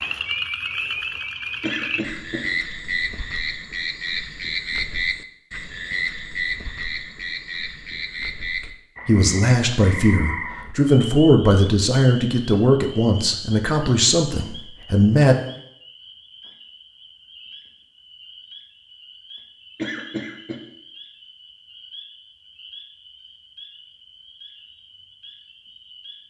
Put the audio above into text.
He was lashed by fear, driven forward by the desire to get to work at once and accomplish something, and Matt